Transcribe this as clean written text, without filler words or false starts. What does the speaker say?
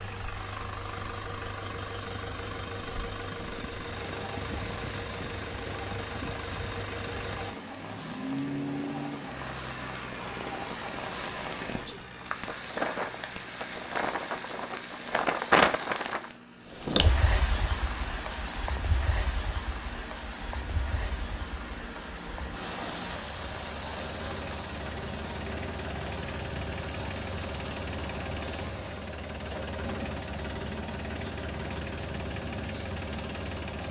(no speech)